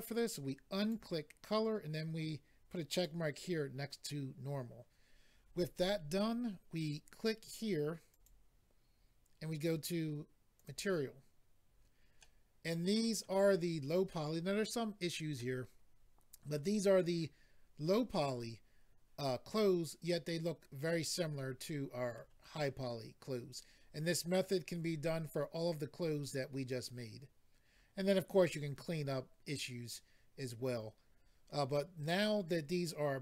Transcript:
for this, we unclick color, and then we put a check mark here next to normal. With that done, we click here and we go to material. And these are the low poly. Now there's some issues here, but these are the low poly clothes, yet they look very similar to our high poly clothes. And this method can be done for all of the clothes that we just made. And then of course you can clean up issues as well. But now that these are